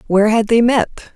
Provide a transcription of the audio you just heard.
Where had they met?